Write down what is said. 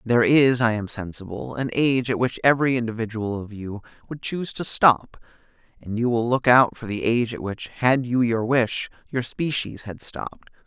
There is, I am sensible, an age at which every individual of you would choose to stop, and you will look out for the age at which, had you your wish, your species had stopped,